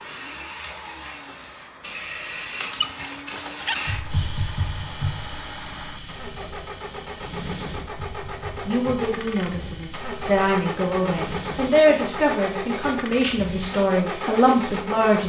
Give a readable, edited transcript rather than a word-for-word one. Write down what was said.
You will give me notice of it, that I may go away. And there it discovered, in confirmation of the story, a lump as large as